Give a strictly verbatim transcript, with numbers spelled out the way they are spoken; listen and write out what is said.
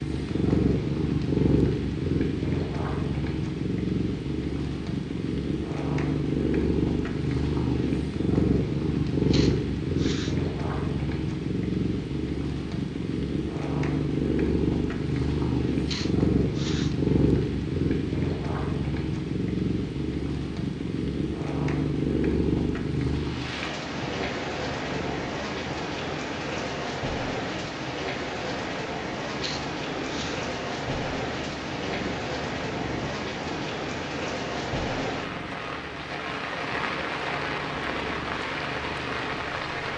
(no speech)